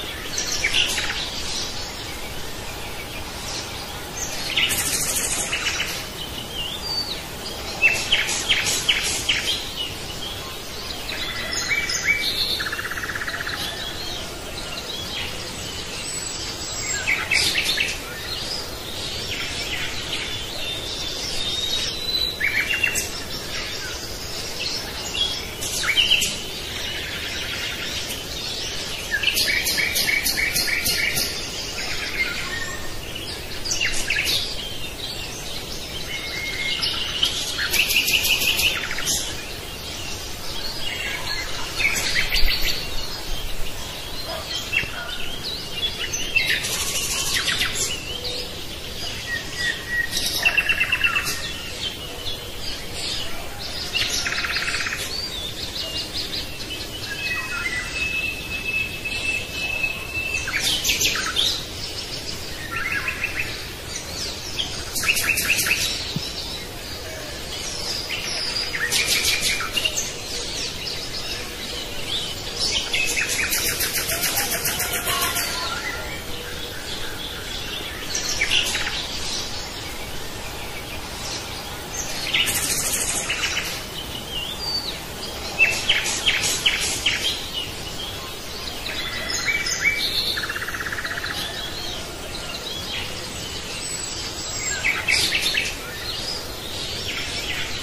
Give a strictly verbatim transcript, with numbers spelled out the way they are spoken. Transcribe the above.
(no speech)